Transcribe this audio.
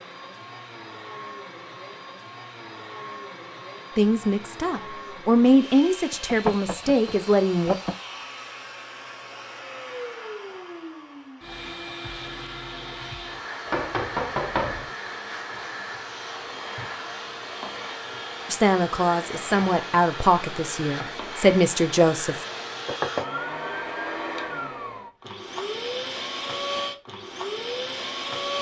things mixed up or made any such terrible mistake as letting Santa Claus is somewhat out of pocket this year, said Mr. Joseph.